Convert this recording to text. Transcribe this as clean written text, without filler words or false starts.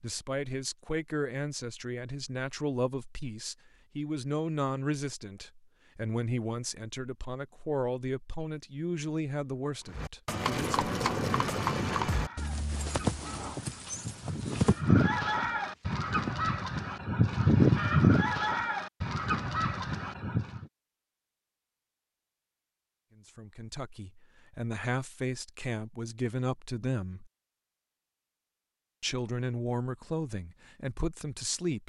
Despite his Quaker ancestry and his natural love of peace, he was no non-resistant, and when he once entered upon a quarrel, the opponent usually had the worst of it. From Kentucky, and the half-faced camp was given up to them. Children in warmer clothing, and put them to sleep